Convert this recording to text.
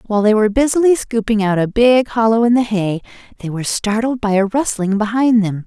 While they were busily scooping out a big hollow in the hay, they were startled by a rustling behind them.